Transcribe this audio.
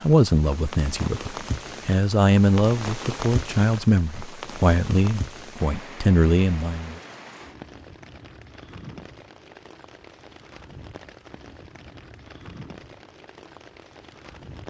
I was in love with Nancy Whipple, as I am in love with the poor child's memory, quietly and quite tenderly in my